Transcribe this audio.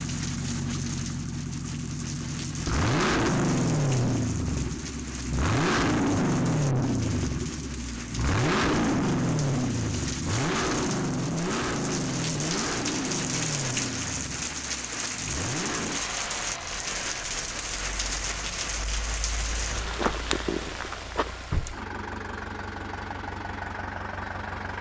(no speech)